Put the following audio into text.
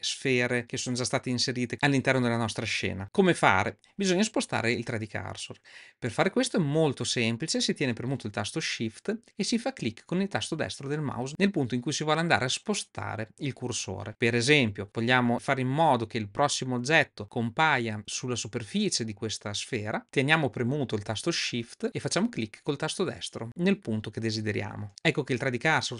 sfere che sono già state inserite all'interno della nostra scena. Come fare? Bisogna spostare il 3D cursor. Per fare questo è molto semplice, si tiene premuto il tasto Shift e si fa clic con il tasto destro del mouse nel punto in cui si vuole andare a spostare il cursore. Per esempio, vogliamo fare in modo che il prossimo oggetto compaia sulla superficie di questa sfera, teniamo premuto il tasto Shift e facciamo clic col tasto destro nel punto che desideriamo. Ecco che il 3D cursor